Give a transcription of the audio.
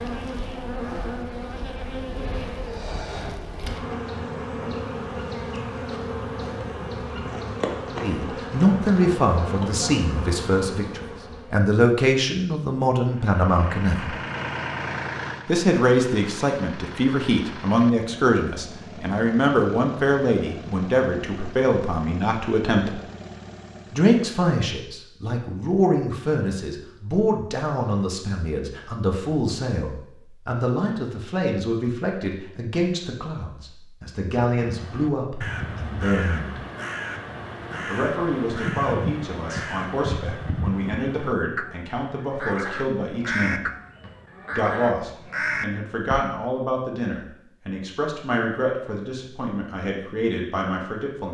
Not very far from the scene of his first victories, and the location of the modern Panama Canal. This had raised the excitement to fever heat among the excursionists, and I remember one fair lady who endeavored to prevail upon me not to attempt it. Drake's fireships, like roaring furnaces, bore down on the Spaniards under full sail, and the light of the flames was reflected against the clouds as the galleons blew up and burned. The referee was to follow each of us on horseback when we entered the herd and count the buffaloes killed by each man. Got lost and had forgotten all about the dinner, and expressed my regret for the disappointment I had created by my forgetfulness.